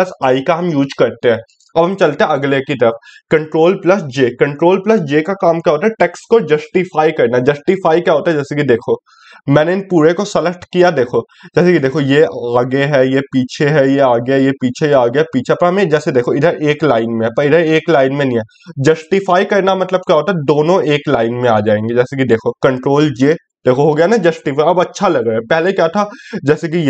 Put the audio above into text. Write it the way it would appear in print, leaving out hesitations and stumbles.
आई का हम यूज करते हैं। अब हम चलते हैं अगले की तरफ, कंट्रोल प्लस जे। कंट्रोल प्लस जे का काम क्या होता है, टेक्स्ट को जस्टिफाई करना। जस्टिफाई क्या होता है, जैसे कि देखो मैंने इन पूरे को सेलेक्ट किया, देखो जैसे कि देखो ये आगे है, ये पीछे है, ये आगे है, ये पीछे, ये आगे पीछे, पर हमें जैसे देखो इधर एक लाइन में है पर इधर एक लाइन में नहीं है। जस्टिफाई करना मतलब क्या होता है, दोनों एक लाइन में आ जाएंगे। जैसे कि देखो कंट्रोल जे, देखो हो गया ना जस्टिफाई, अब अच्छा लग रहा है। पहले क्या था, जैसे कि